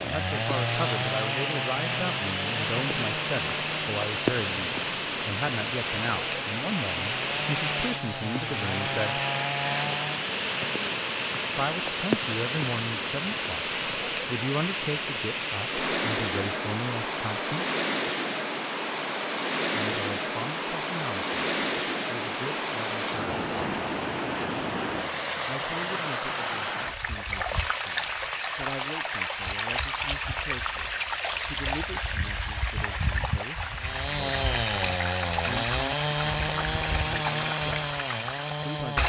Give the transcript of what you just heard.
Not so far recovered that I was able to rise rapidly and go into my study, though I was very weak, and had not yet been out, when one morning Mrs Pearson came into the room and said, "If I were to come to you every morning at 7 o'clock, would you undertake to get up and be ready for me?" asked Constance. "You are as fond of talking nonsense. She is a good, loving child," replied I. "I find it my obligation," continued Mrs Deane, "that I write by say a letter to Mr Crosbie, to deliver to Messrs Biddulph and Co. by the increase of the capital of the company, and by the